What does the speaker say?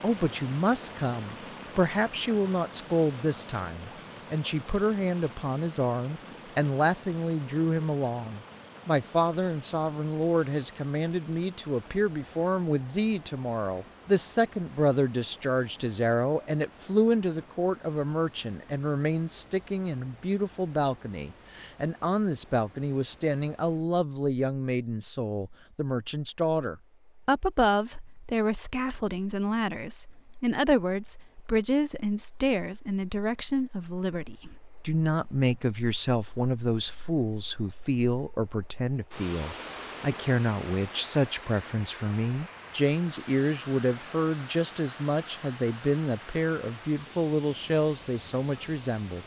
"Oh, but you must come. Perhaps she will not scold this time," and she put her hand upon his arm and laughingly drew him along. "My father and sovereign lord has commanded me to appear before him with thee to morrow." The second brother discharged his arrow, and it flew into the court of a merchant and remained sticking in a beautiful balcony. And on this balcony was standing a lovely young maiden soul, the merchant's daughter. Up above there were scaffoldings and ladders, in other words, bridges and stairs in the direction of liberty. Do not make of yourself one of those fools who feel or pretend to feel. I care not which, such preference for me. Jane's ears would have heard just as much had they been the pair of beautiful little shells they so much resembled.